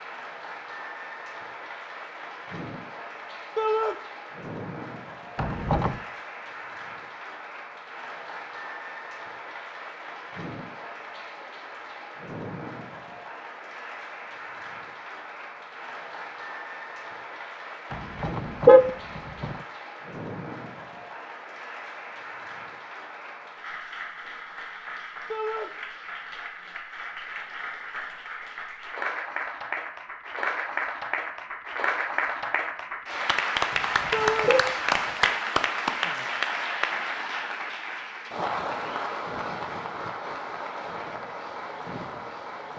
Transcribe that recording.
(no speech)